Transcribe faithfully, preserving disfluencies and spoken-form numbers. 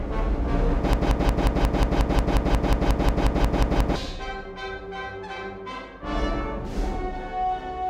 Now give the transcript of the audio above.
(no speech)